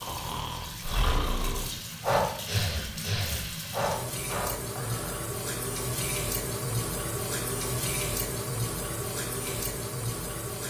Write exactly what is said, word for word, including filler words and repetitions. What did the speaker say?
(no speech)